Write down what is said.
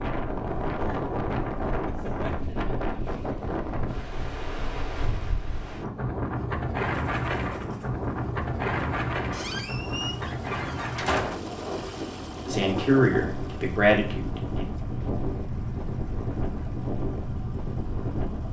Sand Courier, keep it gratitude.